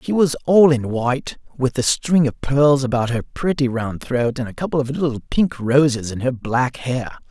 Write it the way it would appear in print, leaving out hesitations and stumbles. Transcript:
He was all in white, with a string of pearls about her pretty round throat and a couple of little pink roses in her black hair.